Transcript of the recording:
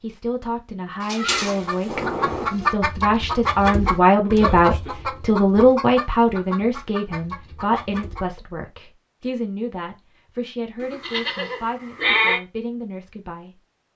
He still talked in a high, shrill voice, and still thrashed his arms wildly about, till the little white powder the nurse gave him got in its blessed work. Susan knew that, for she had heard his voice not 5 minutes before, bidding the nurse good bye.